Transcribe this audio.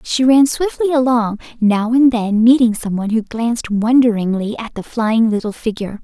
She ran swiftly along, now and then meeting someone who glanced wonderingly at the flying little figure.